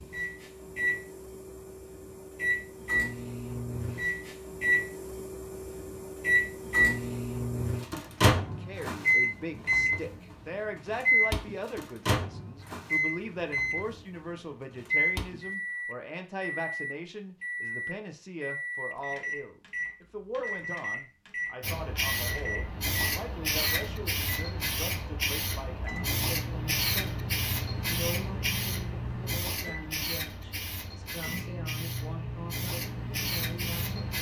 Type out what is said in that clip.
Carry a big stick. They are exactly like the other good citizens who believe that enforced universal vegetarianism or anti-vaccination is the panacea for all ills. If the war went on, I thought it on the whole, likely that Russia would be driven just to break my count.